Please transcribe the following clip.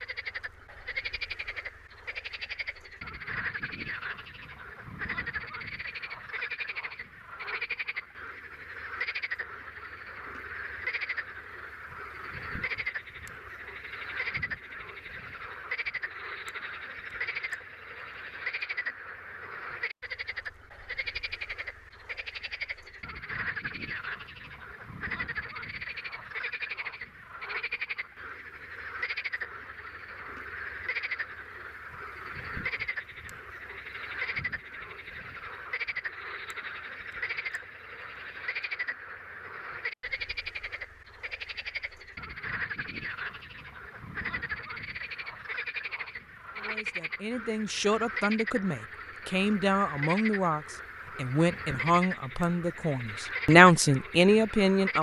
That anything short of thunder could make came down among the rocks and went and hung upon the corners, announcing any opinion